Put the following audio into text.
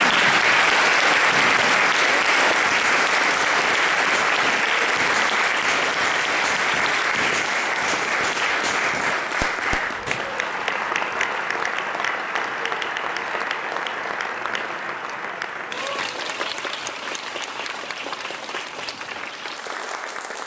(no speech)